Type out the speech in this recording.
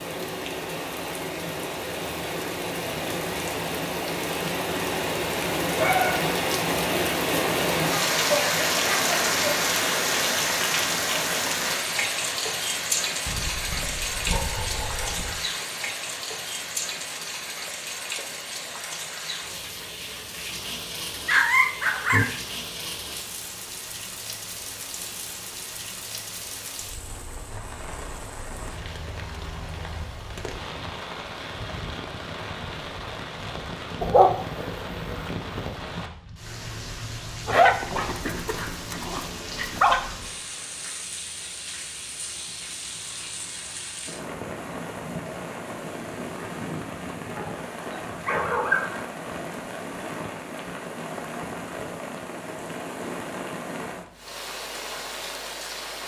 (no speech)